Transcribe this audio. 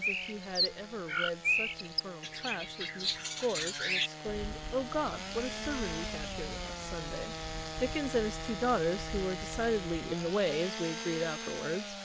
if he had ever read such infernal trash as Mrs. Score's, and exclaimed, "Oh God, what a sermon we have here last Sunday." Dickens and his 2 daughters, who were decidedly in the way, as we agreed afterwards,